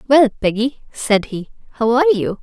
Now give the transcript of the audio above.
"Well, Peggy," said he, "how are you?"